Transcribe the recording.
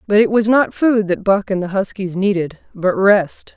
But it was not food that Buck and the Huskies needed, but rest.